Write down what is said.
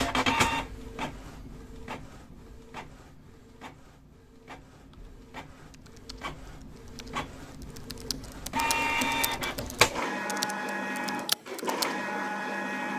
(no speech)